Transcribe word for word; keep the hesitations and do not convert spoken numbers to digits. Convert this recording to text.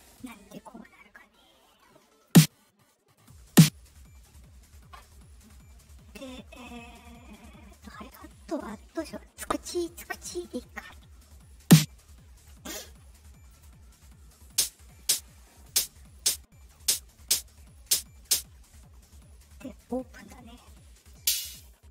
なんでこうなるかね。で、えーと、あれあとはどうしよう。つくちつくちでいいか。で、オープンだね。